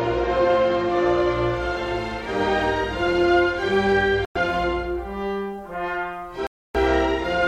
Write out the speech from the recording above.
(no speech)